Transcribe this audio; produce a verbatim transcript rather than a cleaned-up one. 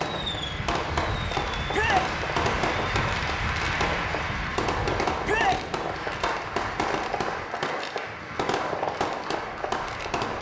(no speech)